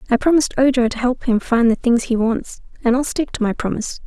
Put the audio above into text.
I promised Ojo to help him find the things he wants, and I'll stick to my promise.